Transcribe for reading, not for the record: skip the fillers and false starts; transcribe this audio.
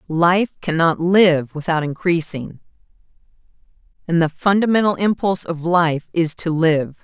Life cannot live without increasing. And the fundamental impulse of life is to live.